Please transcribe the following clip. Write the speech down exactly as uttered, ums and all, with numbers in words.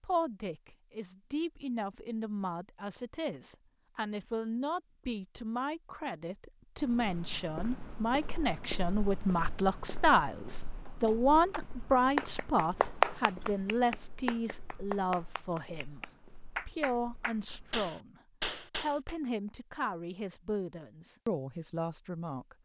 Poor Dick is deep enough in the mud as it is, and it will not be to my credit to mention my connection with Matlock Styles. The one bright spot had been Lefty's love for him, pure and strong, helping him to carry his burdens. Draw his last remark.